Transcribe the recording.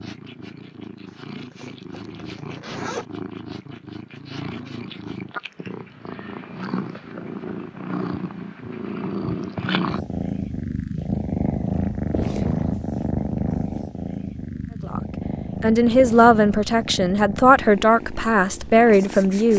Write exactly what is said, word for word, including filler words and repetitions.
And in his love and protection had thought her dark past buried from view.